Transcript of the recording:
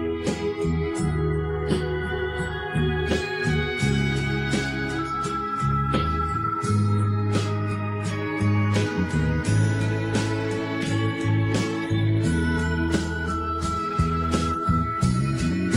(no speech)